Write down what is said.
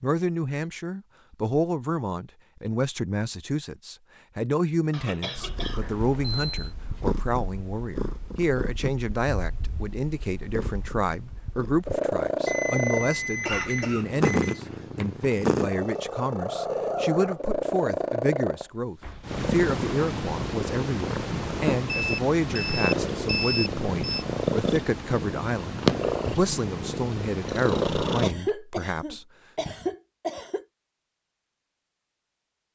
Northern New Hampshire, the whole of Vermont, and western Massachusetts had no human tenants but the roving hunter or prowling warrior. Here a change of dialect would indicate a different tribe or group of tribes. Unmolested by Indian enemies and fed by a rich commerce, she would have put forth a vigorous growth. Fear of the Iroquois was everywhere, and as the voyager passed some wooded point or thicket-covered island, the whistling of a stone-headed arrow proclaimed, perhaps,